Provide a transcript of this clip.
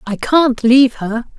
I can't leave her.